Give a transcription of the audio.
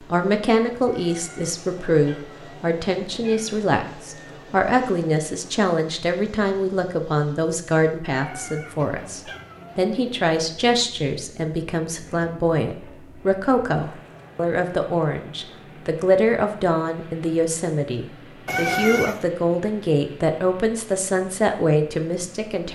Our mechanical ease is reproved, our tension is relaxed, our ugliness is challenged every time we look upon those garden paths and forests. Then he tries gestures and becomes flamboyant, rococo, color of the orange, the glitter of dawn in the Yosemite, the hue of the Golden Gate that opens the Sunset Way to mystic and